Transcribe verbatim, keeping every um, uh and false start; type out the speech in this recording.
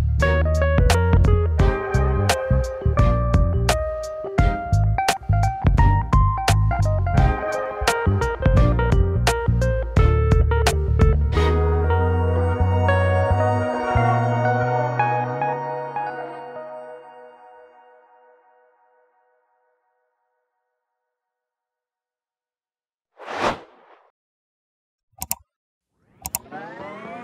(no speech)